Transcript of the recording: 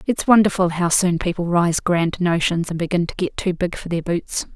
It's wonderful how soon people rise grand notions and begin to get too big for their boots.